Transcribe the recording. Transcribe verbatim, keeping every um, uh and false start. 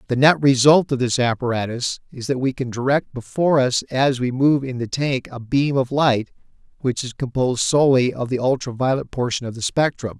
The net result of this apparatus is that we can direct before us as we move in the tank a beam of light which is composed solely of the ultraviolet portion of the spectrum.